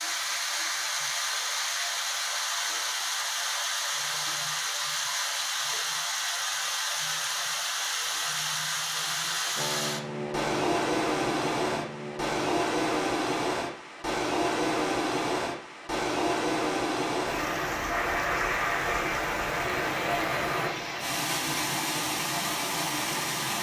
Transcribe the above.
(no speech)